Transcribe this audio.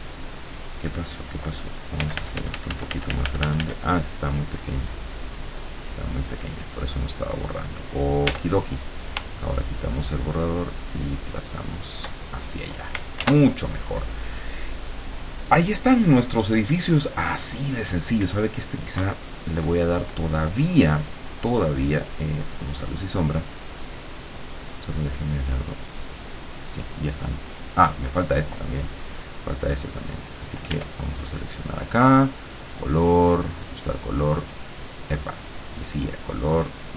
¿Qué pasó? Vamos a hacer esto un poquito más grande. Está muy pequeña. Por eso no estaba borrando. Okidoki. Ahora quitamos el borrador y trazamos hacia allá. Mucho mejor. Ahí están nuestros edificios, así de sencillo. Sabe que quizá le voy a dar todavía vamos a luz y sombra. Solo déjenme verlo. Sí, ya están. Me falta este también. Así que vamos a seleccionar acá. Color. Ajustar color. Color.